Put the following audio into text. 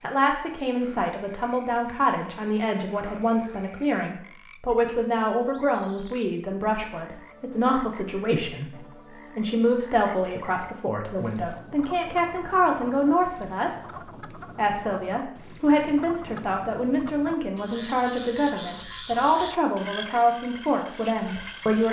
At last they came in sight of a tumbled down cottage on the edge of what had once been a clearing, but which was now overgrown with weeds and brushwood. "It's an awful situation," and she moved stealthily across the floor to the window. "Then can't Captain Carleton go North with us?" asked Sylvia, who had convinced herself that when Mr. Lincoln was in charge of the government that all the trouble over Carleton's forks would end.